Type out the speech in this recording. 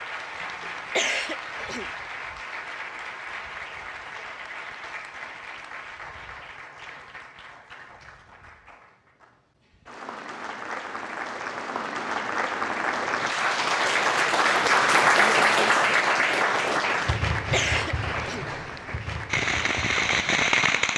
(no speech)